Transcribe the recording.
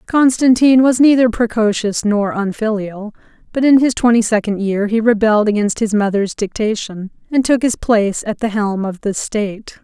Constantine was neither precocious nor unfilial, but in his 22nd year he rebelled against his mother's dictation and took his place at the helm of the state.